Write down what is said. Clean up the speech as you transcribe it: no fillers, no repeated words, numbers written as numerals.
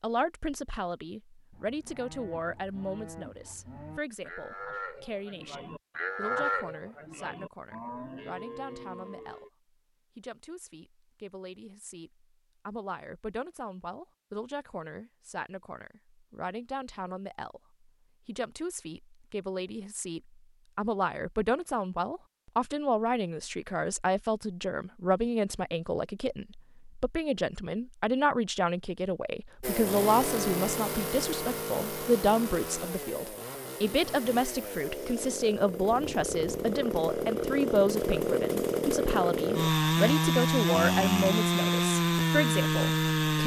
A large principality, ready to go to war at a moment's notice. For example, Carrie Nation. Little Jack Horner sat in a corner, riding downtown on the L. He jumped to his feet, gave a lady his seat. I'm a liar, but don't it sound well? Little Jack Horner sat in a corner, riding downtown on the L. He jumped to his feet, gave a lady his seat. I'm a liar, but don't it sound well? Often while riding the streetcars, I have felt a germ rubbing against my ankle like a kitten. But being a gentleman, I did not reach down and kick it away, because the law says we must not be disrespectful to the dumb brutes of the field. A bit of domestic fruit consisting of blonde tresses, a dimple, and 3 bows of pink ribbon. Principality, ready to go to war at a moment's notice. For example,